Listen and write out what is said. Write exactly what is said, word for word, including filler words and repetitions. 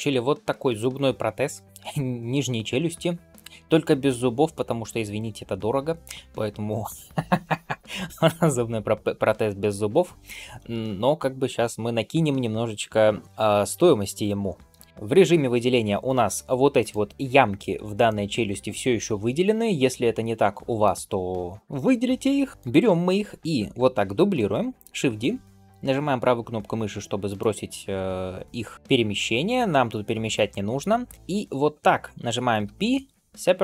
Или вот такой зубной протез нижней челюсти, только без зубов, потому что, извините, это дорого, поэтому зубной протез без зубов, но как бы сейчас мы накинем немножечко э, стоимости ему. В режиме выделения у нас вот эти вот ямки в данной челюсти все еще выделены. Если это не так у вас, то выделите их. Берем мы их и вот так дублируем. Shift-D. Нажимаем правую кнопку мыши, чтобы сбросить э, их перемещение. Нам тут перемещать не нужно. И вот так нажимаем P.